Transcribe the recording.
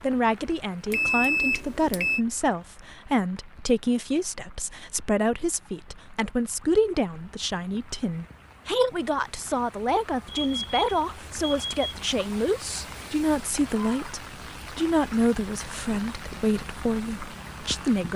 Then Raggedy Andy climbed into the gutter himself and, taking a few steps, spread out his feet and went scooting down the shiny tin. "Hain't we got to saw the leg of Jim's bed off so as to get the chain loose?" "Do you not see the light? Do you not know there was a friend that waited for you?" "Sh, the nigger.